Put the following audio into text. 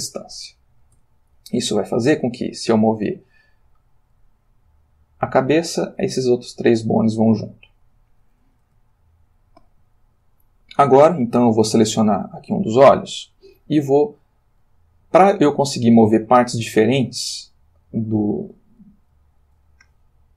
distância. Isso vai fazer com que, se eu mover a cabeça, esses outros 3 bones vão junto. Agora, então, eu vou selecionar aqui um dos olhos e vou, para eu conseguir mover partes diferentes